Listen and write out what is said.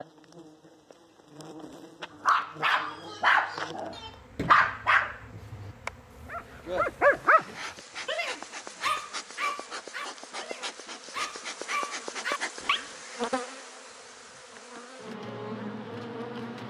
(no speech)